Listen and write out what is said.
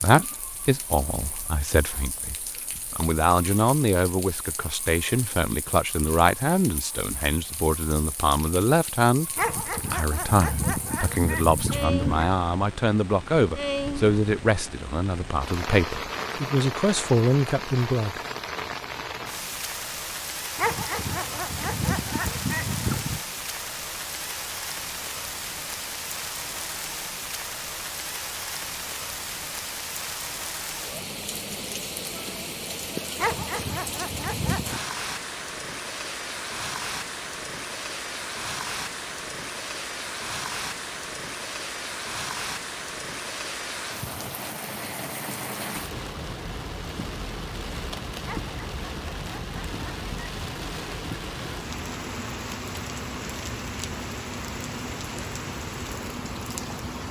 "That is all," I said faintly, and with Algernon, the over-whisker crustacean, firmly clutched in the right hand, and Stonehenge supported in the palm of the left hand, I retired. Tucking the lobster under my arm, I turned the block over so that it rested on another part of the paper. It was a crestfallen Captain Blood.